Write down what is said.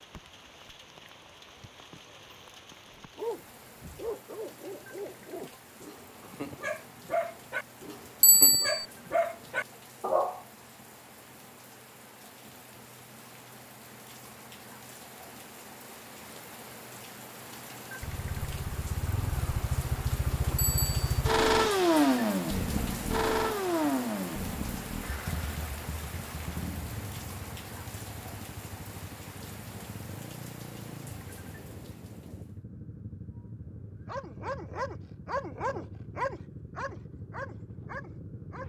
(no speech)